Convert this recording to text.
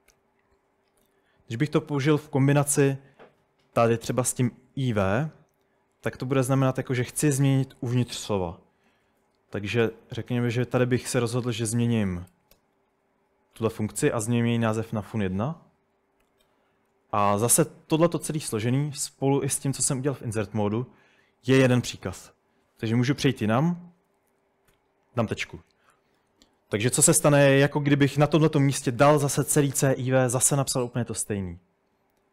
Když bych to použil v kombinaci tady třeba s tím IV, tak to bude znamenat, jako, že chci změnit uvnitř slova. Takže řekněme, že tady bych se rozhodl, že změním tuhle funkci a změním její název na fun1. A zase tohleto celé složený spolu i s tím, co jsem udělal v insert modu, je jeden příkaz. Takže můžu přejít jinam, dám tečku. Takže co se stane, je jako kdybych na tomto místě dal zase celý CIV, zase napsal úplně to stejný.